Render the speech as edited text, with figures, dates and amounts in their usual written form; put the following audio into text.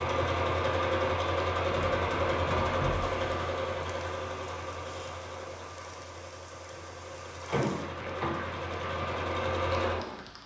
(no speech)